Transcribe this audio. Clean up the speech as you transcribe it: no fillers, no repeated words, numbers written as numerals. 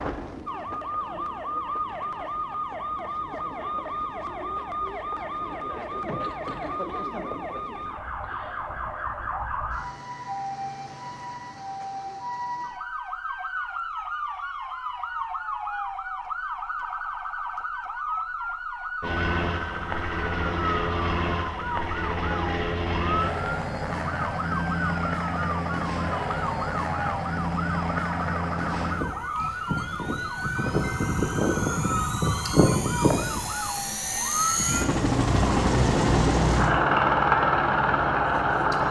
(no speech)